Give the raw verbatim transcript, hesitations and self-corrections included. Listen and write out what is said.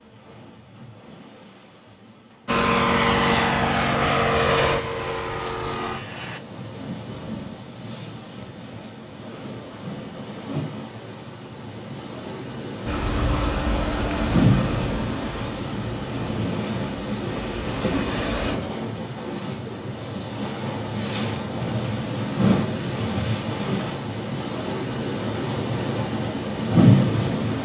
(no speech)